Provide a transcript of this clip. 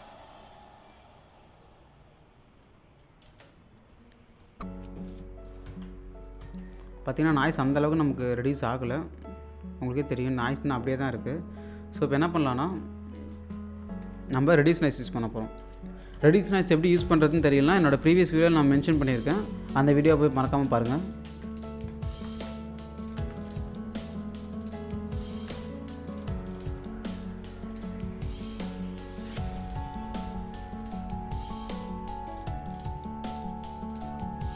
பார்த்திங்கன்னா நாய்ஸ் அந்தளவுக்கு நமக்கு ரெடியூஸ் ஆகலை, உங்களுக்கே தெரியும் நாய்ஸ்னால் அப்படியே தான் இருக்குது. ஸோ இப்போ என்ன பண்ணலான்னா நம்ம ரெடியூஸ் நாய்ஸ் யூஸ் பண்ண போகிறோம். ரெடியூஸ் நாய்ஸ் எப்படி யூஸ் பண்ணுறதுன்னு தெரியலனா என்னோடய ப்ரீவியஸ் வீடியோவில் நான் மென்ஷன் பண்ணியிருக்கேன், அந்த வீடியோ போய் மறக்காமல் பாருங்கள்.